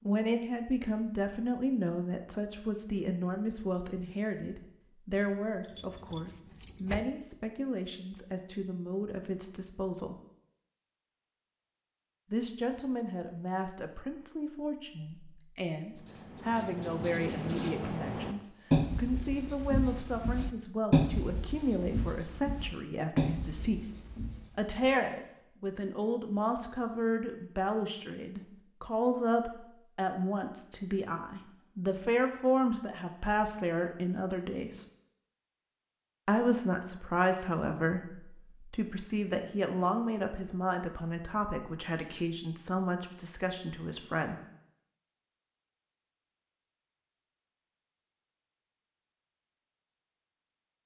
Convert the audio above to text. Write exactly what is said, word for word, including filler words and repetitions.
When it had become definitely known that such was the enormous wealth inherited, there were, of course, many speculations as to the mode of its disposal. This gentleman had amassed a princely fortune, and, having no very immediate connections, conceived the whim of suffering his wealth to accumulate for a century after his decease. A terrace with an old moss-covered balustrade calls up at once to the eye the fair forms that have passed there in other days. I was not surprised, however, to perceive that he had long made up his mind upon a topic which had occasioned so much of discussion to his friend.